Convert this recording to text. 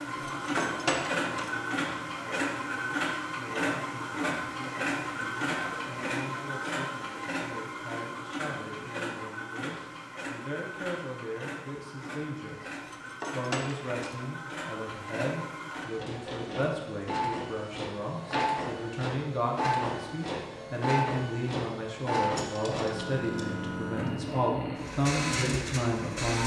Very careful there, this is dangerous. Farmer is resting on the head, looking for the best way to brush the rocks, and returning God to his feet, and made him lean on my shoulder while I steadied him to prevent his falling. Come this time upon